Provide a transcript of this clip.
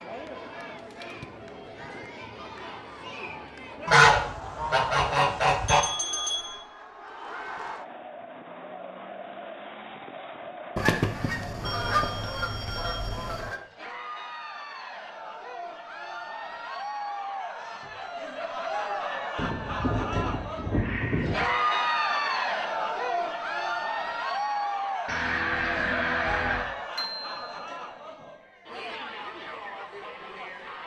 (no speech)